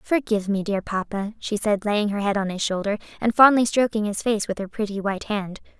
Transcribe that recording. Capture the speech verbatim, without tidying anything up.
"Forgive me, dear papa," she said, laying her head on his shoulder and fondly stroking his face with her pretty white hand.